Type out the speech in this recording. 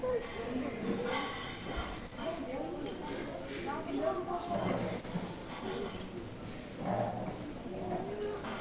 (no speech)